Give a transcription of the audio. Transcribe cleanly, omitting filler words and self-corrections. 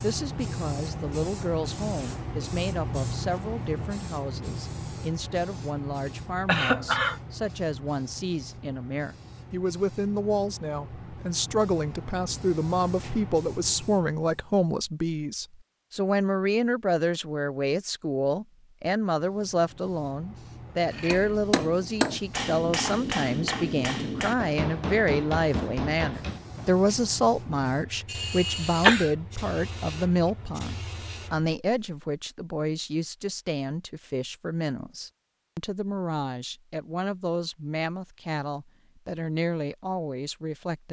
This is because the little girl's home is made up of several different houses instead of one large farmhouse, such as one sees in America. He was within the walls now, and struggling to pass through the mob of people that was swarming like homeless bees. So when Marie and her brothers were away at school, and Mother was left alone, that dear little rosy-cheeked fellow sometimes began to cry in a very lively manner. There was a salt marsh which bounded part of the mill pond, on the edge of which the boys used to stand to fish for minnows. To the mirage at one of those mammoth cattle that are nearly always reflected